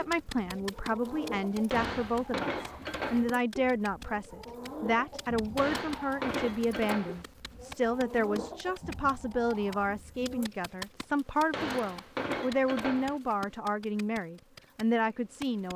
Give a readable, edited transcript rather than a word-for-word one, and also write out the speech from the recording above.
My plan would probably end in death for both of us, and that I dared not press it. That, at a word from her, it should be abandoned. Still, that there was just a possibility of our escaping together to some part of the world where there would be no bar to our getting married, and that I could see no